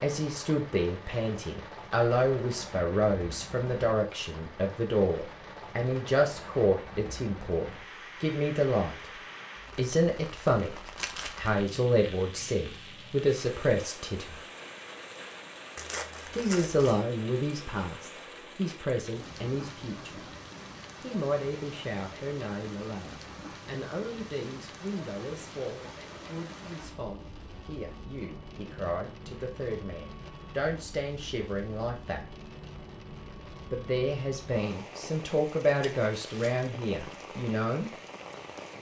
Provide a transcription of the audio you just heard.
As he stood there panting, a low whisper rose from the direction of the door, and he just caught its import. "Give me the light." "Isn't it funny?" Hazel Edwards said, with a suppressed titter. He was alone with his past, his present, and his future. He might even shout her name aloud, and only these windowless walls would respond. "Here, you," he cried to the third man. "Don't stand shivering like that." "But there has been some talk about a ghost around here, you know."